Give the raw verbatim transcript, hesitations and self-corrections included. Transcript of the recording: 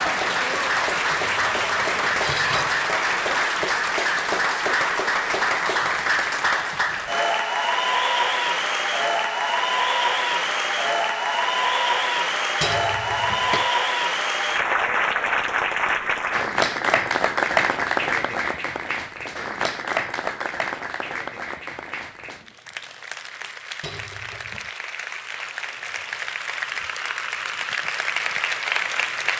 (no speech)